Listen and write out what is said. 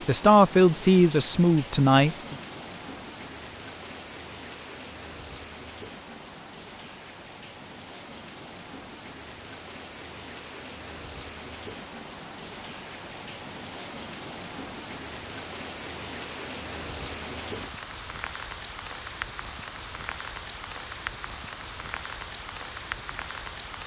The star-filled seas are smooth tonight.